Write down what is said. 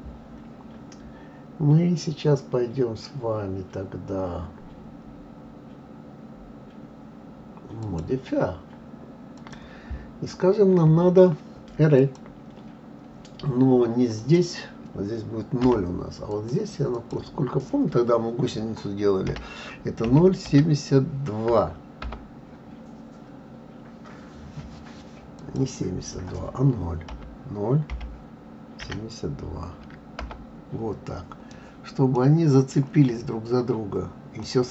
Мы сейчас пойдем с вами тогда modifier. И скажем, нам надо array. Но не здесь, вот здесь будет 0 у нас. А вот здесь, я сколько помню, тогда мы гусеницу делали. Это 0,72. Не 72, а 0. 0,72. Вот так. Чтобы они зацепились друг за друга. И все